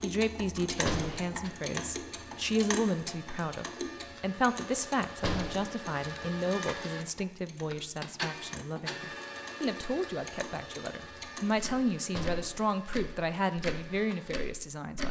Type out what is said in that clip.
He draped these details in a handsome phrase. She is a woman to be proud of, and felt that this fact somehow justified and ennobled his instinctive boyish satisfaction in loving her. I wouldn't have told you I'd kept back your letter. My telling you seems rather strong proof that I hadn't any very nefarious designs on